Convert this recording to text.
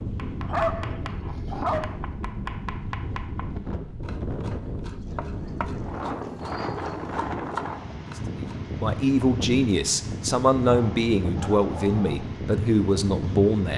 My evil genius, some unknown being who dwelt within me, but who was not born there.